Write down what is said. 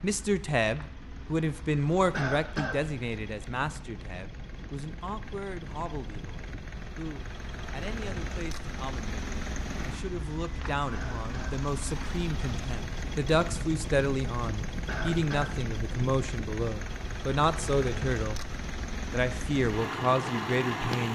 Mr. Tebb, who would have been more correctly designated as Master Tebb, was an awkward hobbledehoy who, at any other place than Alameda, should have looked down upon with the most supreme contempt. The ducks flew steadily on, heeding nothing of the commotion below, but not so the turtle, that I fear will cause you greater pain